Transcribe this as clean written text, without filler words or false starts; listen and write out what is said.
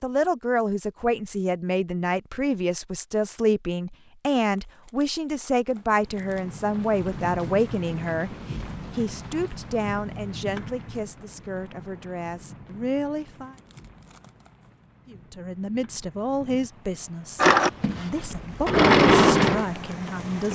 The little girl whose acquaintance he had made the night previous was still sleeping, and, wishing to say good by to her in some way without awakening her, he stooped down and gently kissed the skirt of her dress. "Really fine," Pewter in the midst of all his business. "This abominable strike in hand